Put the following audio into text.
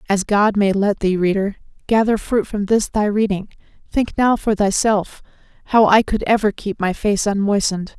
As God may let thee, reader, gather fruit from this thy reading, think now for thyself, how I could ever keep my face unmoistened,